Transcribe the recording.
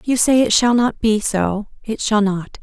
You say it shall not be so, it shall not.